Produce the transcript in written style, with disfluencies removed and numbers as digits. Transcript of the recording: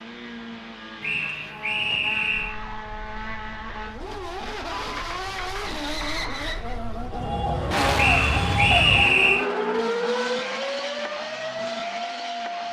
(no speech)